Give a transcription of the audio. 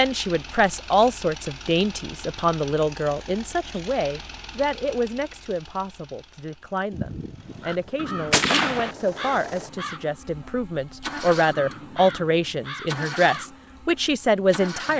Then she would press all sorts of dainties upon the little girl in such a way that it was next to impossible to decline them, and occasionally even went so far as to suggest improvements, or rather alterations, in her dress, which she said was entirely